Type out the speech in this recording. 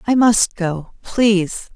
I must go, please.